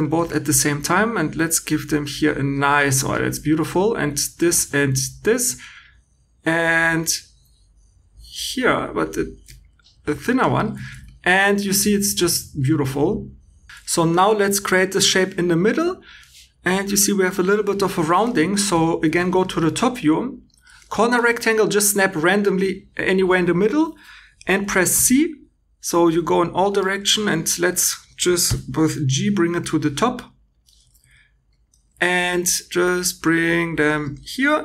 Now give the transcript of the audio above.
both at the same time, and let's give them here a nice, oh, that's beautiful, and this, and here, but a thinner one, and you see it's just beautiful. So now let's create the shape in the middle, and you see we have a little bit of a rounding. So again, go to the top view, corner rectangle, just snap randomly anywhere in the middle, and press C. So you go in all direction, and let's just with G bring it to the top, and just bring them here.